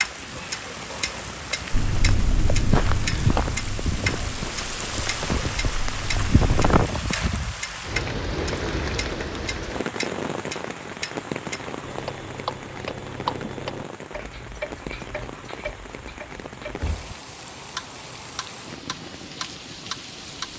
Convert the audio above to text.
(no speech)